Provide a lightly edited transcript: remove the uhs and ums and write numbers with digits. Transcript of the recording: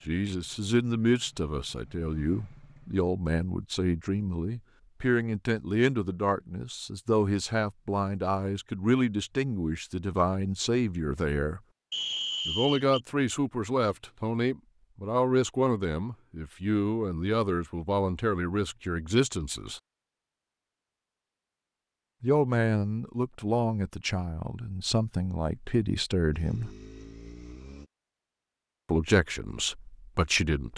Jesus is in the midst of us, I tell you, the old man would say dreamily, peering intently into the darkness, as though his half-blind eyes could really distinguish the divine Savior there. We've only got 3 swoopers left, Tony, but I'll risk one of them if you and the others will voluntarily risk your existences. The old man looked long at the child, and something like pity stirred him. Objections, but she didn't.